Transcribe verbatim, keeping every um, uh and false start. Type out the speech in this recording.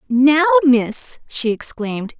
"Now, miss," she exclaimed,